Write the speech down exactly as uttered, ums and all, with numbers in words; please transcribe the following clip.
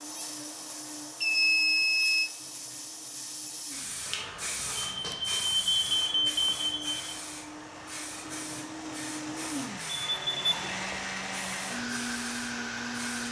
(no speech)